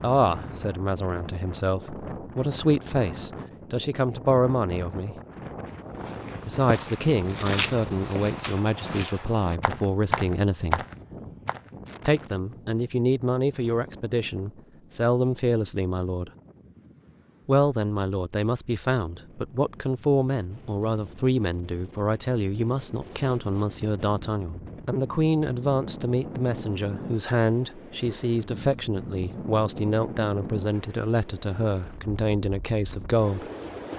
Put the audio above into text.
"Ah!" said Mazarin to himself, "what a sweet face! Does she come to borrow money of me? Besides, the king, I am certain, awaits your majesty's reply before risking anything. Take them, and if you need money for your expedition, sell them fearlessly, my lord." "Well, then, my lord, they must be found; but what can 4 men, or rather 3 men do, for I tell you, you must not count on Monsieur d'Artagnan." And the queen advanced to meet the messenger, whose hand she seized affectionately whilst he knelt down and presented a letter to her, contained in a case of gold.